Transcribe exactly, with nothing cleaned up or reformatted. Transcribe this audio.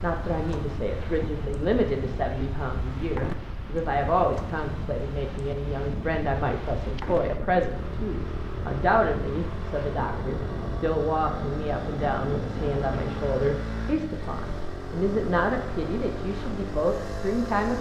Not that I mean to say it's rigidly limited to seventy pounds a year, because I have always contemplated making any young friend I might thus employ a present too. Undoubtedly, said the doctor, still walking me up and down with his hand on my shoulder, based upon. And is it not a pity that you should devote springtime